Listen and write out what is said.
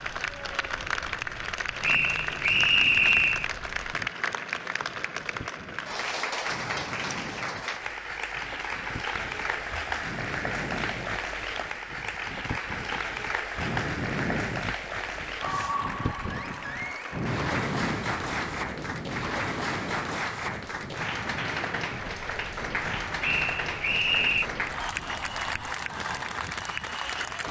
(no speech)